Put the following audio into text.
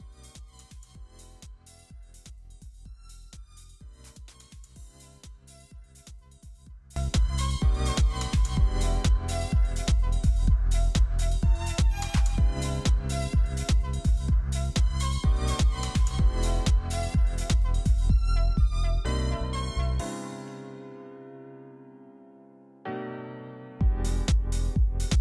(no speech)